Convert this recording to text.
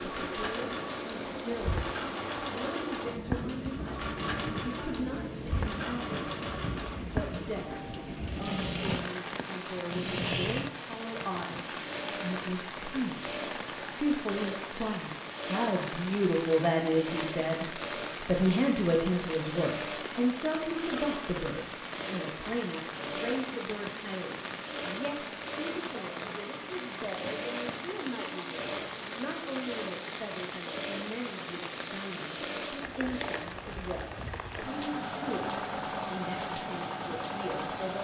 Hold still. One winter night, he could not sleep properly, but death, unscathed as there were the big hollow eyes, and it was fearful in its cry. "How beautiful that is!" he said. But he had to attend to his work, and so he forgot the bird, and the flames raised the bird higher. "Yes," he declared, "that it was better than the real nightingale, not only in its feathers and its many beautiful diamonds, but in anything as well. He was good, and that counted a good deal, for though